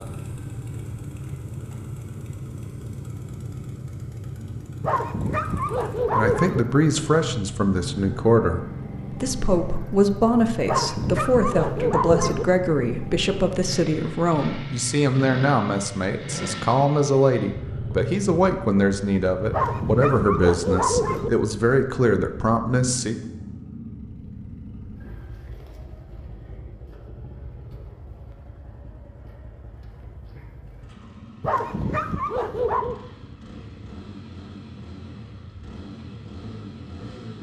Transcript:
I think the breeze freshens from this new quarter. This pope was Boniface, the fourth after the Blessed Gregory, Bishop of the city of Rome. You see him there now, messmates, as calm as a lady. But he's awake when there's need of it. Whatever her business, it was very clear that promptness...